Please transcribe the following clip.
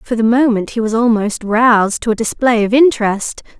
For the moment he was almost roused to a display of interest,